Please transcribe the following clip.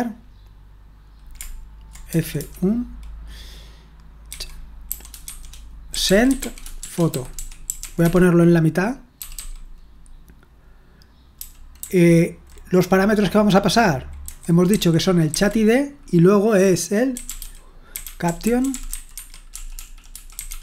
F1 send foto. Voy a ponerlo en la mitad. Los parámetros que vamos a pasar, hemos dicho que son el chat ID y luego es el caption